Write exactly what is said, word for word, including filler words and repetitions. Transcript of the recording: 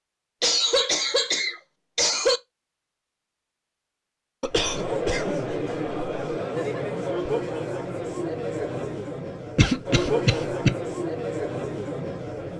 (no speech)